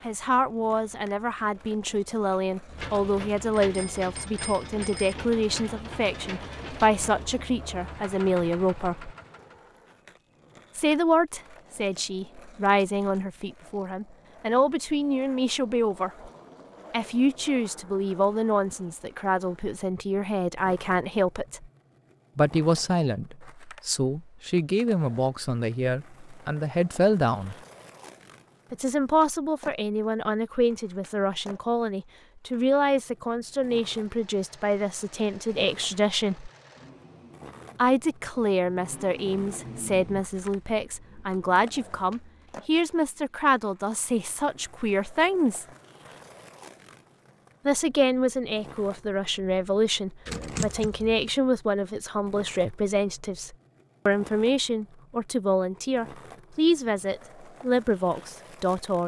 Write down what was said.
His heart was and ever had been true to Lillian, although he had allowed himself to be talked into declarations of affection by such a creature as Amelia Roper. "Say the word," said she, rising on her feet before him, "and all between you and me shall be over. If you choose to believe all the nonsense that Cradle puts into your head, I can't help it." But he was silent, so she gave him a box on the ear, and the head fell down. It is impossible for anyone unacquainted with the Russian colony to realise the consternation produced by this attempted extradition. "I declare, Mr. Ames," said Mrs. Lupex, "I'm glad you've come. Here's Mr. Cradle does say such queer things." This again was an echo of the Russian Revolution, but in connection with one of its humblest representatives. For information or to volunteer, please visit LibriVox.org.